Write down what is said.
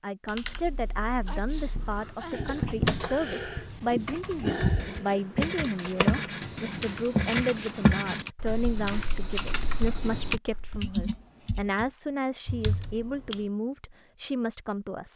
I consider that I have done this part of the country a service by bringing him. Mr. Brooke ended with a nod, turning round to give it. Miss must be kept from her, and as soon as she is able to be moved she must come to us.